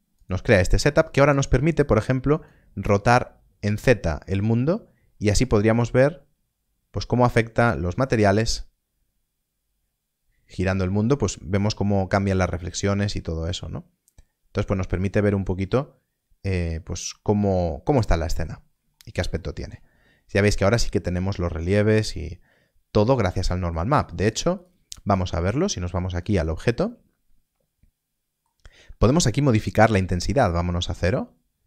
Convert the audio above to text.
Nos crea este setup que ahora nos permite, por ejemplo, rotar en Z el mundo y así podríamos ver pues, cómo afecta los materiales. Girando el mundo, pues vemos cómo cambian las reflexiones y todo eso, ¿no? Entonces, pues nos permite ver un poquito pues cómo está la escena y qué aspecto tiene. Ya veis que ahora sí que tenemos los relieves y todo gracias al Normal Map. De hecho, vamos a verlo. Si nos vamos aquí al objeto, podemos aquí modificar la intensidad. Vámonos a 0